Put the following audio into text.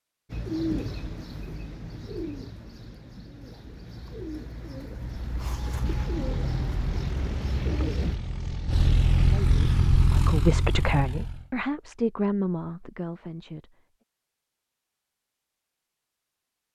Michael whispered to Curly. Perhaps, dear grandmamma, the girl ventured.